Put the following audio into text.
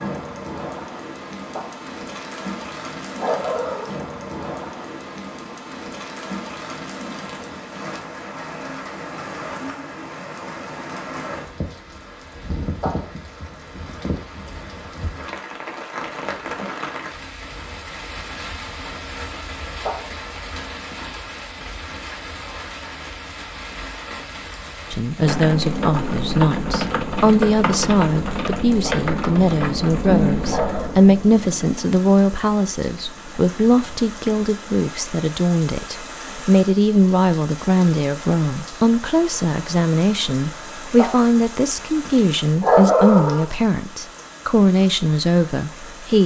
As those of Arthur's knights. On the other side, the beauty of the meadows and groves, and magnificence of the royal palaces, with lofty gilded roofs that adorned it, made it even rival the grandeur of Rome. On closer examination, we find that this confusion is only apparent. Coronation was over. He